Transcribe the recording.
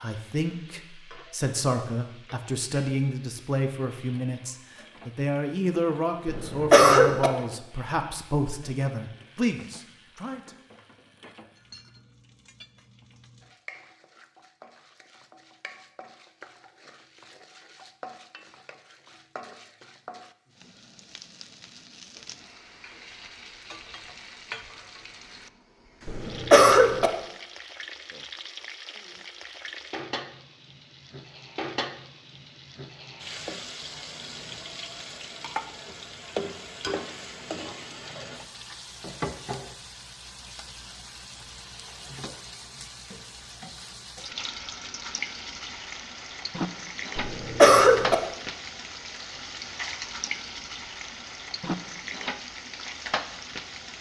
"I think," said Sarka, after studying the display for a few minutes, "that they are either rockets or fireballs, perhaps both together. Please, try it."